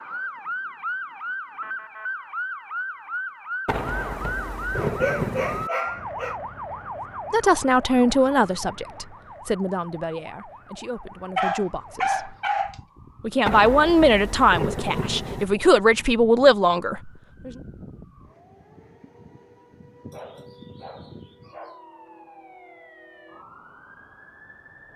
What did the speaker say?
"Let us now turn to another subject," said Madame de Belliere, and she opened one of her jewel boxes. "We can't buy 1 minute at a time with cash. If we could, rich people would live longer."